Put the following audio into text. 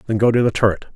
then go to the turret.